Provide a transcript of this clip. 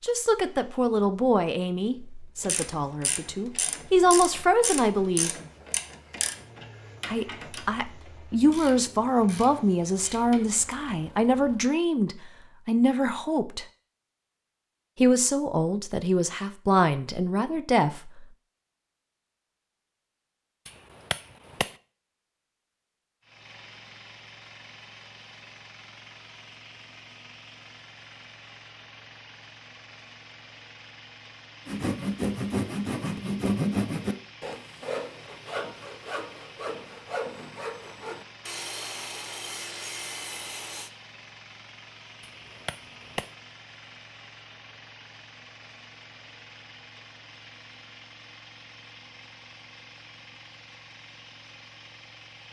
"Just look at that poor little boy, Amy," said the taller of the two. "He's almost frozen, I believe." You were as far above me as a star in the sky. I never dreamed. I never hoped." He was so old that he was half blind and rather deaf.